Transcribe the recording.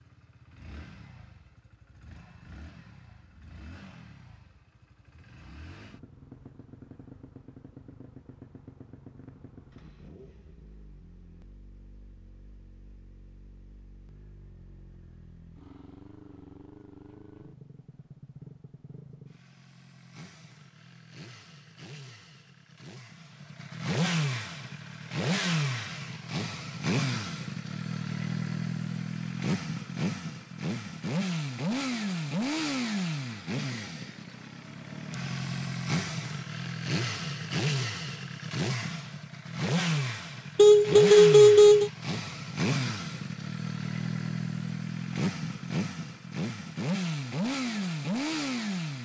(no speech)